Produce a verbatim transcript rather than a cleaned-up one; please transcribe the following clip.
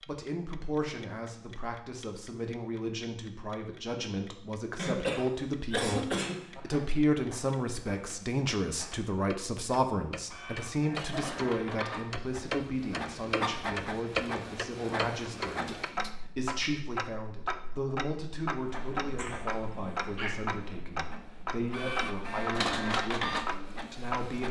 But in proportion as the practice of submitting religion to private judgment was acceptable to the people, it appeared in some respects dangerous to the rights of sovereigns, and seemed to destroy that implicit obedience on which the authority of the civil magistrate is chiefly founded. Though the multitude were totally unqualified for this undertaking, they yet were highly pleased with it. Now be it